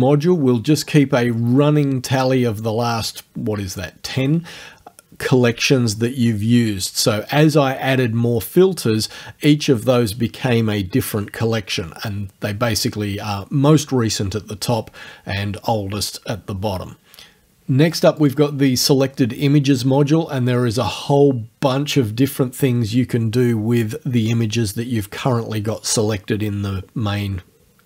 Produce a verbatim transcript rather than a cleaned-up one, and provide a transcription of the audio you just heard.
module will just keep a running tally of the last, what is that, ten collections that you've used. So as I added more filters, each of those became a different collection, and they basically are most recent at the top and oldest at the bottom. Next up, we've got the selected images module, and there is a whole bunch of different things you can do with the images that you've currently got selected in the main